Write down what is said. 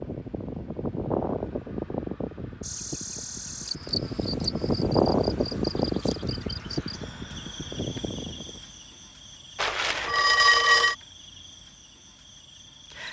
(no speech)